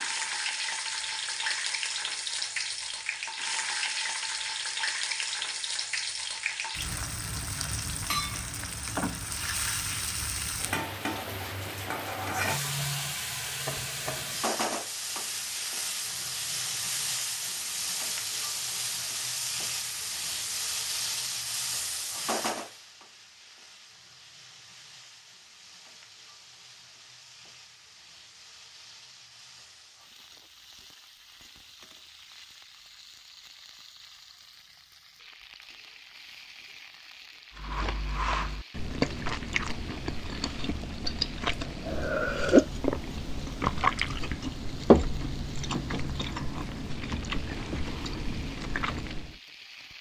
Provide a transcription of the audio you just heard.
(no speech)